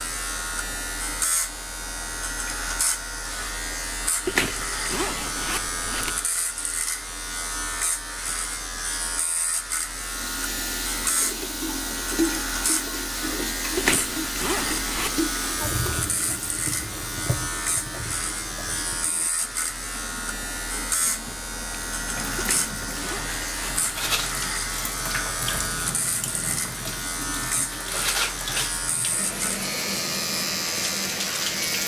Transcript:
(no speech)